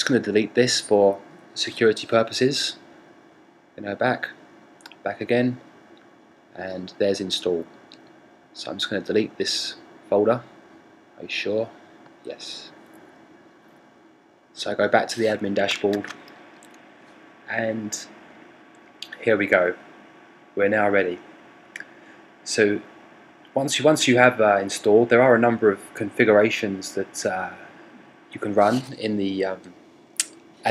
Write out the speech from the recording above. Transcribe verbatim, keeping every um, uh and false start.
just going to delete this for security purposes. You know, back, back again, and there's install. So I'm just going to delete this folder. Are you sure? Yes. So I go back to the admin dashboard, and here we go. We're now ready. So once you once you have uh, installed, there are a number of configurations that uh, you can run in the um,